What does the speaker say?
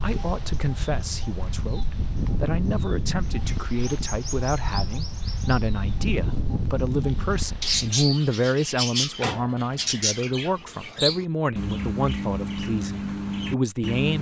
"I ought to confess," he once wrote, "that I never attempted to create a type without having, not an idea, but a living person, in whom the various elements were harmonized together to work from, every morning, with the one thought of pleasing. It was the aim